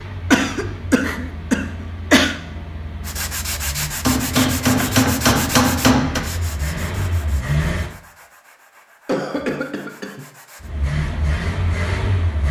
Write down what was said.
(no speech)